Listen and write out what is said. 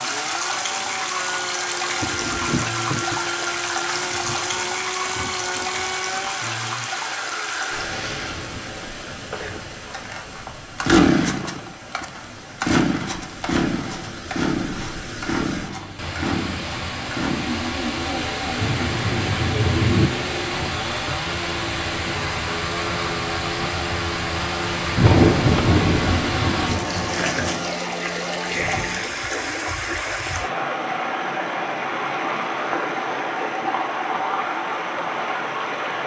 (no speech)